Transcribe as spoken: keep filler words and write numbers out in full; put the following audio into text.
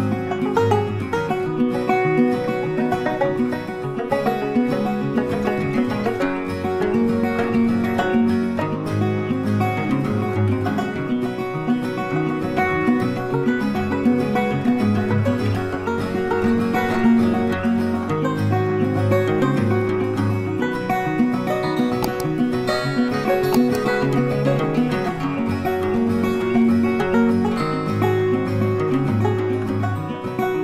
(no speech)